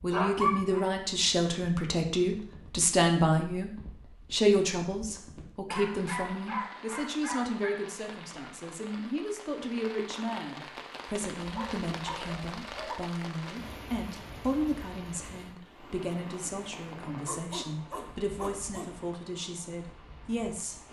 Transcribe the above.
Will you give me the right to shelter and protect you, to stand by you, share your troubles, or keep them from you? They said she was not in very good circumstances, and he was thought to be a rich man. Presently, the manager came back, bowing low, and, holding the card in his hand, began a desultory conversation. But her voice never faltered as she said, "Yes,